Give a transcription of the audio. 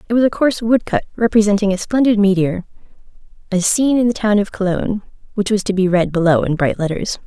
It was a coarse woodcut representing a splendid meteor, as seen in the town of Cologne, which was to be read below in bright letters.